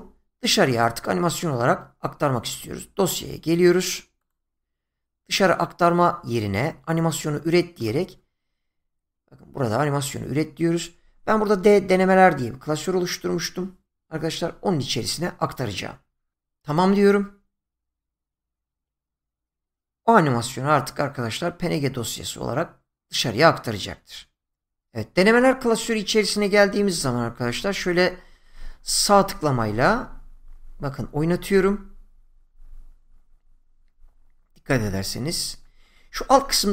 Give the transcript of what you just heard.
Dışarıya artık animasyon olarak aktarmak istiyoruz. Dosyaya geliyoruz. Dışarı aktarma yerine animasyonu üret diyerek, bakın burada animasyonu üret diyoruz. Ben burada denemeler diye bir klasör oluşturmuştum. Arkadaşlar onun içerisine aktaracağım. Tamam diyorum. O animasyonu artık arkadaşlar PNG dosyası olarak dışarıya aktaracaktır. Evet, denemeler klasörü içerisine geldiğimiz zaman arkadaşlar şöyle sağ tıklamayla bakın oynatıyorum. Dikkat ederseniz şu alt kısımda